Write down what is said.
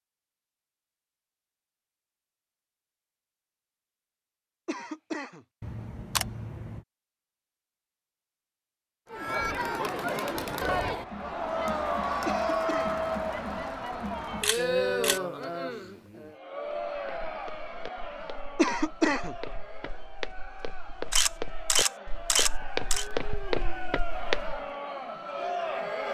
(no speech)